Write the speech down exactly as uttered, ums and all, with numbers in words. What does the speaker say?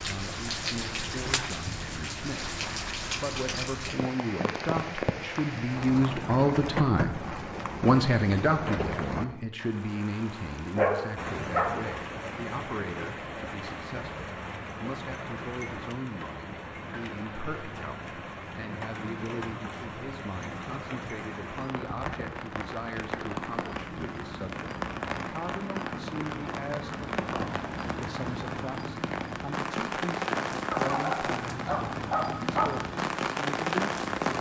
Um, each mixture from Terry Smith. But whatever form you adopt should be used all the time. Once having adopted the form, it should be maintained in exactly that way. The operator, to be successful, must have control of his own mind, be in perfect health, and have the ability to keep his mind concentrated upon the object he desires to accomplish with the subject. Cardinal simply asked God the sons of Christ, and the two priests explained Calvin's doctrine to his followers, and believed